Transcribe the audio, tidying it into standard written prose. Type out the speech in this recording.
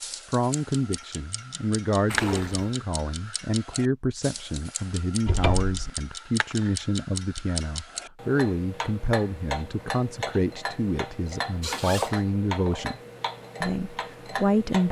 strong conviction in regard to his own calling, and clear perception of the hidden powers and future mission of the piano early compelled him to consecrate to it his unfaltering devotion. White and